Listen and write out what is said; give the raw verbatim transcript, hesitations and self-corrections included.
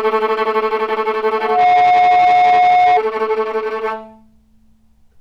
(no speech)